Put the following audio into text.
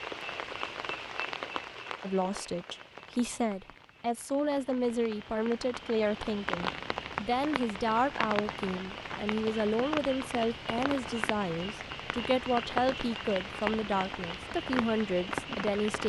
"I've lost it," he said, as soon as the misery permitted clear thinking. Then his dark hour came, and he was alone with himself and his desires to get what help he could from the darkness. The few hundreds Denny still